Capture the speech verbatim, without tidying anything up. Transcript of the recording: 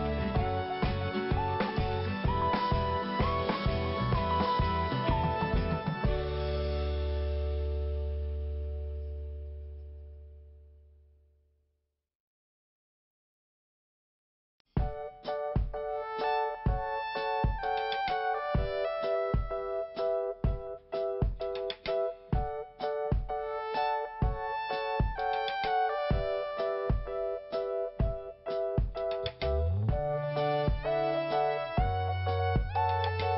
(no speech)